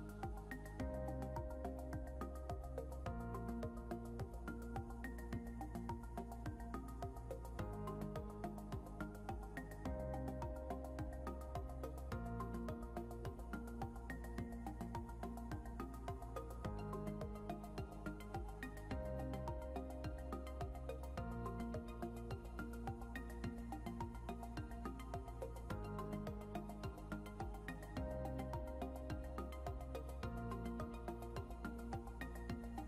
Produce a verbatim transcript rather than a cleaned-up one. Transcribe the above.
(no speech)